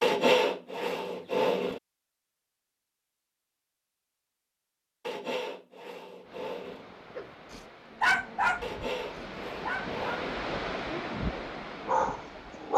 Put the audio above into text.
(no speech)